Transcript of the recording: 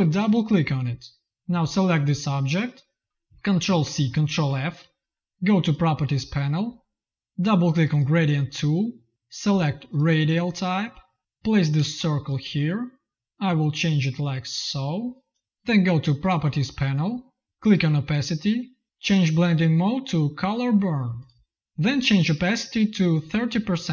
double click on it. Now select this object, Ctrl-C, Ctrl-F, go to Properties panel, double click on Gradient tool, select Radial type, place this circle here, I will change it like so, then go to Properties panel, click on Opacity, change blending mode to Color Burn, then change opacity to 30%.